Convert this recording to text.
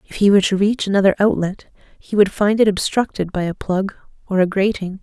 If he were to reach another outlet, he would find it obstructed by a plug or a grating,